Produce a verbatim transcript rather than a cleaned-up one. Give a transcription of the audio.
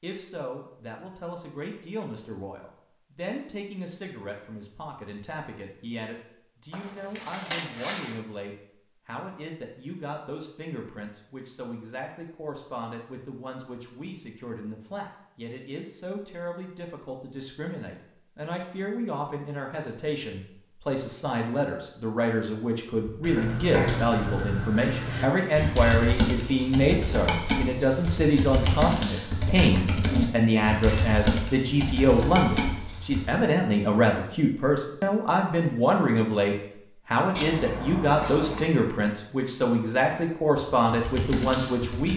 If so, that will tell us a great deal, Mister Royal." Then, taking a cigarette from his pocket and tapping it, he added, "Do you know, I've been wondering of late how it is that you got those fingerprints which so exactly corresponded with the ones which we secured in the flat. Yet it is so terribly difficult to discriminate, and I fear we often, in our hesitation, place aside letters, the writers of which could really give valuable information. Every enquiry is being made, sir, in a dozen cities on the continent, paying, and the address as the G P O London. She's evidently a rather cute person. Now, I've been wondering of late how it is that you got those fingerprints which so exactly corresponded with the ones which we